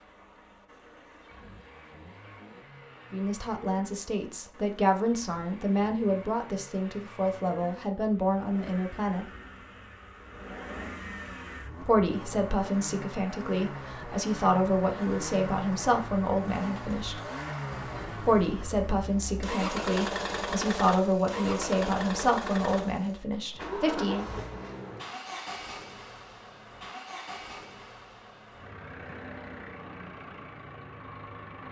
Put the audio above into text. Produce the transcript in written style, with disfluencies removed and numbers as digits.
Venus taught Lance Estates that Gavrin Sarn, the man who had brought this thing to the 4th level, had been born on the inner planet. 40, said Puffin sycophantically, as he thought over what he would say about himself when the old man had finished. 40, said Puffin sycophantically, as he thought over what he would say about himself when the old man had finished. 50.